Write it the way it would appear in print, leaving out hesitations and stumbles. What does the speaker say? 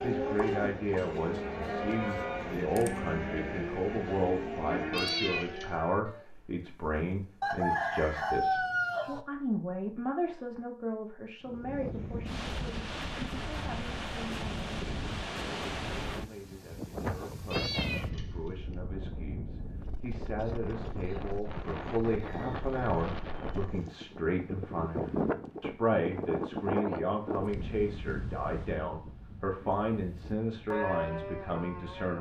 His great idea was to see the old country control the world by virtue of its power, its brain, and its justice. Well, anyway, Mother says no girl of hers shall marry before she's fruition of his schemes. He sat at his table for fully half an hour, looking straight and fine. Spray that screened the oncoming chaser died down, her fine and sinister lines becoming discernible.